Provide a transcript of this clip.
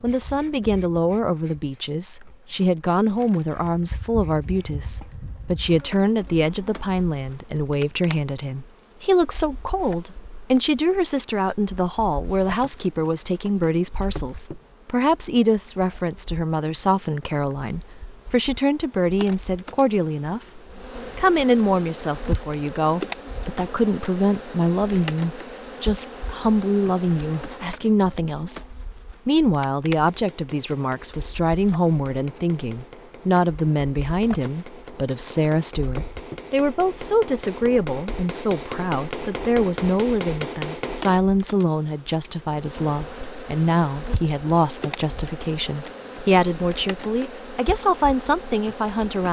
When the sun began to lower over the beeches, she had gone home with her arms full of arbutus, but she had turned at the edge of the pine land and waved her hand at him. He looked so cold, and she drew her sister out into the hall where the housekeeper was taking Bertie's parcels. Perhaps Edith's reference to her mother softened Caroline, for she turned to Bertie and said cordially enough, "Come in and warm yourself before you go." But that couldn't prevent my loving you, just humbly loving you, asking nothing else. Meanwhile, the object of these remarks was striding homeward and thinking, not of the men behind him, but of Sarah Stuart. They were both so disagreeable and so proud that there was no living with them. Silence alone had justified his love, and now he had lost that justification. He added more cheerfully, "I guess I'll find something if I hunt around